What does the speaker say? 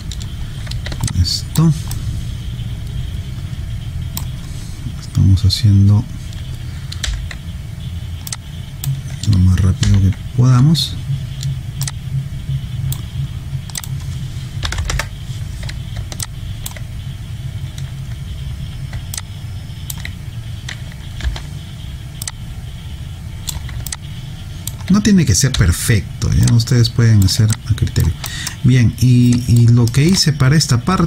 Esto estamos haciendo lo más rápido que podamos. No tiene que ser perfecto, ya ustedes pueden hacer a criterio. Bien, y lo que hice para esta parte